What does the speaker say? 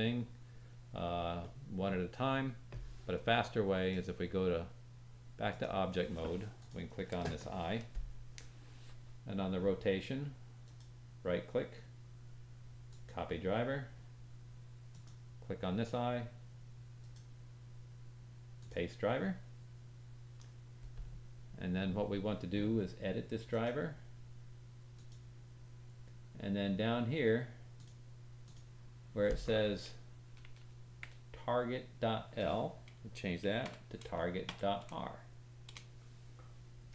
thing one at a time, but a faster way is if we go back to object mode, we can click on this eye, and on the rotation, right click, copy driver, click on this eye, paste driver, and then what we want to do is edit this driver, and then down here where it says target.l, we'll change that to target.r.